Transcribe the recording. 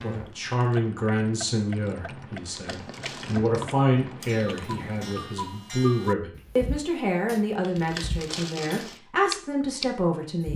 What a charming Grand Seigneur, he said, and what a fine air he had with his blue ribbon. If Mr. Hare and the other magistrates are there, ask them to step over to me.